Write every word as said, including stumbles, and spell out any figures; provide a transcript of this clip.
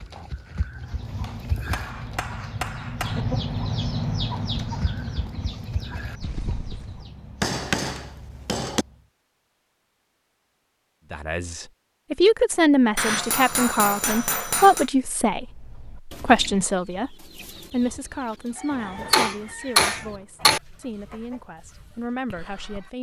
That is. If you could send a message to Captain Carlton, what would you say? Questioned Sylvia, and Missus Carlton smiled at Sylvia's serious voice, seen at the inquest, and remembered how she had fainted.